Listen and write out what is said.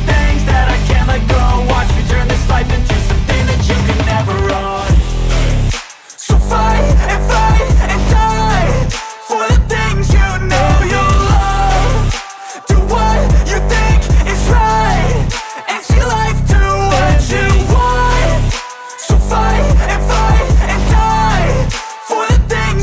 things that I can't let go. Watch me turn this life into something that you can never own. So fight and die for the things you know you love. Do what you think is right and see life do what you want. So fight and die for the things